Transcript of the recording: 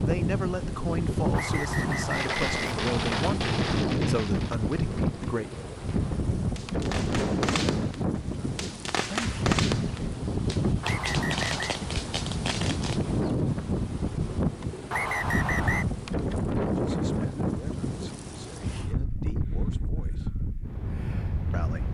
They never let the coin fall so as to decide a question the way they wanted, so that unwittingly the great...